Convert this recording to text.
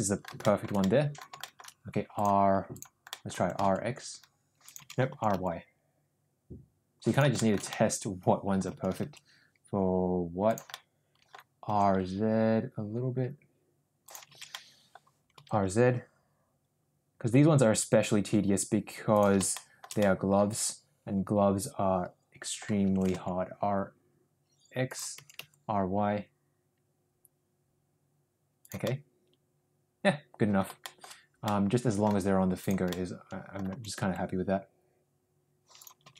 is the perfect one there. Okay, let's try Rx. Nope, Ry. So you kind of just need to test what ones are perfect for what. RZ a little bit. RZ. Because these ones are especially tedious because they are gloves, and gloves are extremely hard. Rx, Ry. Okay. Yeah, good enough. Just as long as they're on the finger I'm just kind of happy with that.